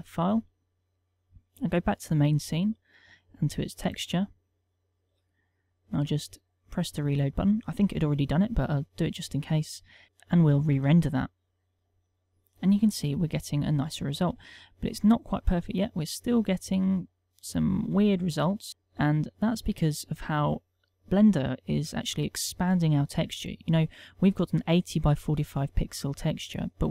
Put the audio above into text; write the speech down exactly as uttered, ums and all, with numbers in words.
the file and go back to the main scene and to its texture. I'll just press the reload button. I think it had already done it, but I'll do it just in case, and we'll re-render that. And you can see we're getting a nicer result, but it's not quite perfect yet. We're still getting some weird results, and that's because of how Blender is actually expanding our texture. You know, we've got an eighty by forty-five pixel texture, but